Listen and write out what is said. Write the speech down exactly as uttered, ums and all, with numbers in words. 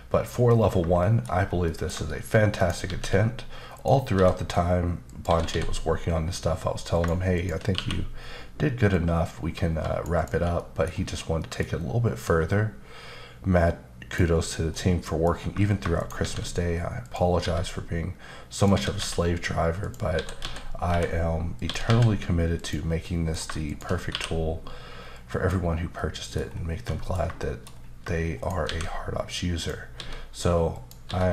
But for level one, I believe this is a fantastic attempt. All throughout the time Bonjay was working on this stuff, I was telling him, hey, I think you did good enough. We can uh, wrap it up. But he just wanted to take it a little bit further. Mad kudos to the team for working even throughout Christmas Day. I apologize for being so much of a slave driver, but I am eternally committed to making this the perfect tool for everyone who purchased it and make them glad that they are a Hardops user. So